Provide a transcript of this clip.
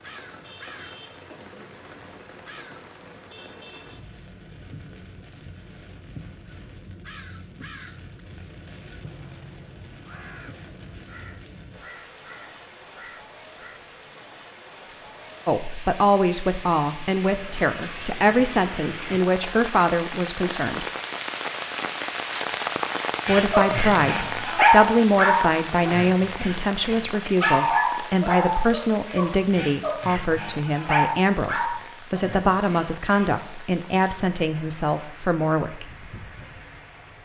Oh, but always with awe and with terror to every sentence in which her father was concerned. Mortified pride, doubly mortified by Naomi's contemptuous refusal and by the personal indignity offered to him by Ambrose, was at the bottom of his conduct in absenting himself from Warwick.